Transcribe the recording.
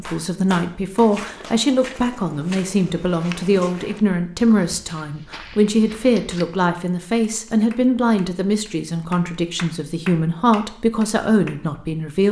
of the night before. As she looked back on them, they seemed to belong to the old ignorant, timorous time, when she had feared to look life in the face, and had been blind to the mysteries and contradictions of the human heart, because her own had not been revealed